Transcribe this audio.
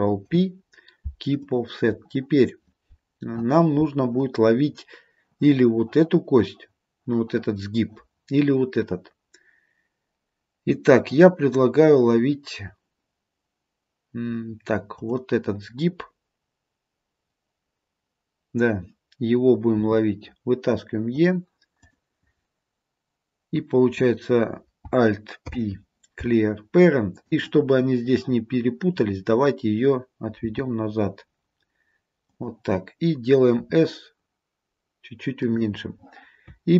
LP keep offset. Теперь нам нужно будет ловить или вот эту кость, ну вот этот сгиб, или вот этот. Итак, я предлагаю ловить так, вот этот сгиб. Да, его будем ловить. Вытаскиваем E. И получается Alt-P Clear Parent. И чтобы они здесь не перепутались, давайте ее отведем назад. Вот так. И делаем S. Чуть-чуть уменьшим. И